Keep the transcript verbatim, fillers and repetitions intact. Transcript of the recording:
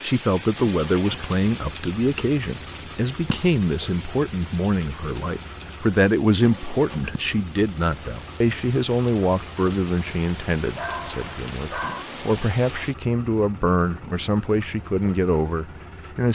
She felt that the weather was playing up to the occasion, as became this important morning of her life. For that it was important she did not doubt. "She has only walked further than she intended," said Gimblet. "Or perhaps she came to a burn, or some place she couldn't get over, and has